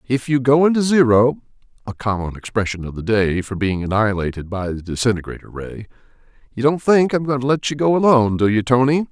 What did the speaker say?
If you go into zero, a common expression of the day for being annihilated by the disintegrator ray, you don't think I'm going to let you go alone, do you, Tony?